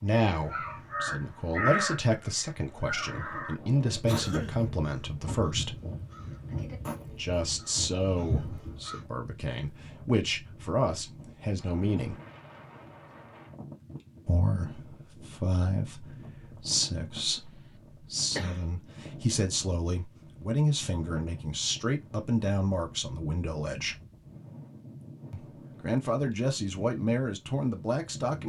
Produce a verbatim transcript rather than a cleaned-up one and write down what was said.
Now, said Nicole, let us attack the second question, an indispensable complement of the first. Just so, said Barbicane, which, for us, has no meaning. Four, five, six, seven, he said slowly, wetting his finger and making straight up and down marks on the window ledge. Grandfather Jesse's white mare has torn the black stocking